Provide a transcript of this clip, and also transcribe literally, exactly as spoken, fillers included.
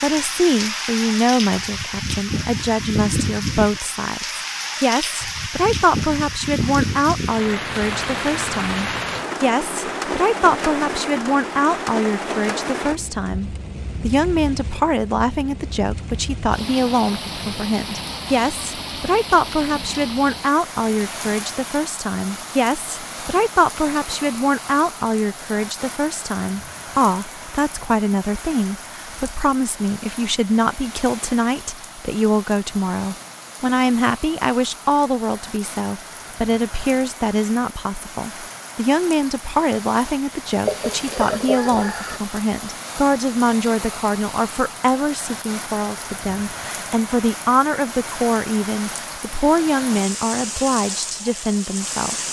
Let us see, for you know, my dear Captain, a judge must hear both sides. Yes, but I thought perhaps you had worn out all your courage the first time. Yes, but I thought perhaps you had worn out all your courage the first time. The young man departed, laughing at the joke which he thought he alone could comprehend. Yes, but I thought perhaps you had worn out all your courage the first time. Yes, but I thought perhaps you had worn out all your courage the first time. Ah, that's quite another thing. But promise me, if you should not be killed tonight, that you will go tomorrow. When I am happy, I wish all the world to be so, but it appears that is not possible. The young man departed, laughing at the joke which he thought he alone could comprehend. Guards of Monsieur the Cardinal are forever seeking quarrels with them, and for the honor of the corps even, the poor young men are obliged to defend themselves.